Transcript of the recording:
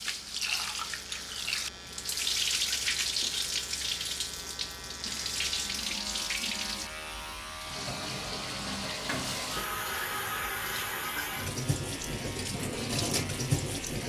(no speech)